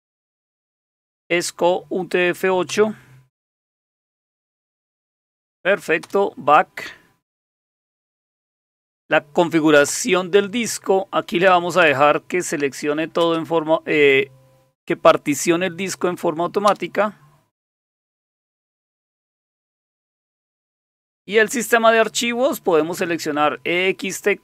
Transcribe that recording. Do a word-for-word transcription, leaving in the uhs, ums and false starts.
Esco U T F ocho. Perfecto, back. La configuración del disco, aquí le vamos a dejar que seleccione todo en forma, eh, que particione el disco en forma automática. Y el sistema de archivos podemos seleccionar E X T